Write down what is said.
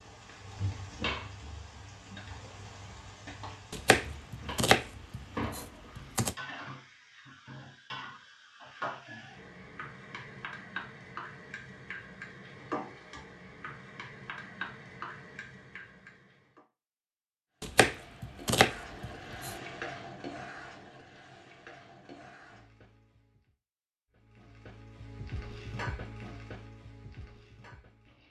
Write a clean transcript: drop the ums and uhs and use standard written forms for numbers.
(no speech)